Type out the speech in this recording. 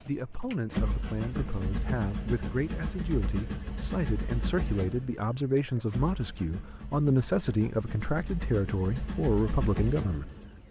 The opponents of the plan proposed have, with great assiduity, cited and circulated the observations of Montesquieu on the necessity of a contracted territory for a republican government.